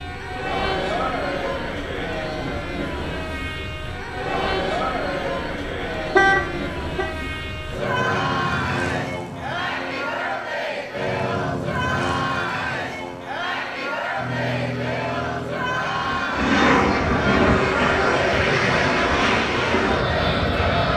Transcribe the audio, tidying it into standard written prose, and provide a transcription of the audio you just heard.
(no speech)